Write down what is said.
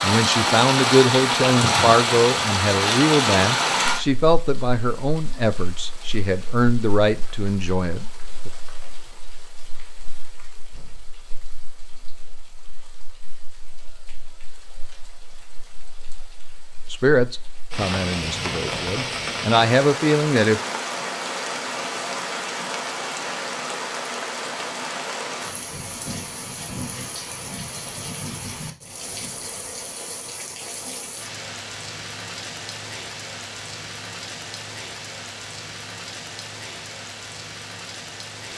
And when she found a good hotel in Fargo and had a real bath, she felt that by her own efforts she had earned the right to enjoy it. Spirits, commented Mr. Rosewood, and I have a feeling that if